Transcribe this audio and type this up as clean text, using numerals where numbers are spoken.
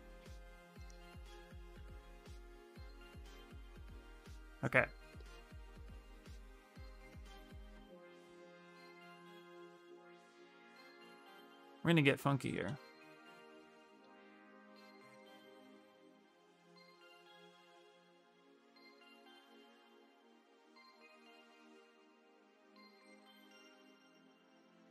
Okay. We're gonna get funky here.